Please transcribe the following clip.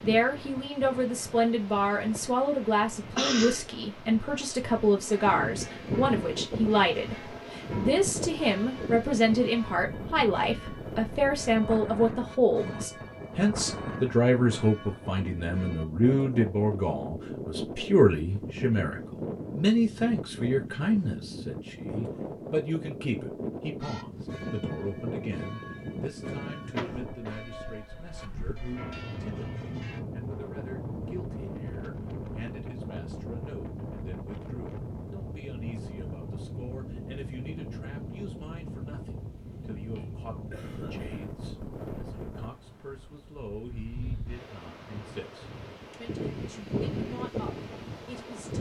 There, he leaned over the splendid bar and swallowed a glass of plain whiskey and purchased a couple of cigars, one of which he lighted. This, to him, represented in part high life, a fair sample of what the whole was. Hence, the driver's hope of finding them in the Rue de Bourgogne was purely chimerical. "Many thanks for your kindness," said she, "but you can keep it." He paused. The door opened again, this time to admit the magistrate's messenger, who timidly and with a rather guilty air handed his master a note and then withdrew. "Don't be uneasy about the score, and if you need a trap, use mine for nothing, till you have caught the jades." As Lecoq's purse was low, he did not insist. "Quentin, you should blink not up. It is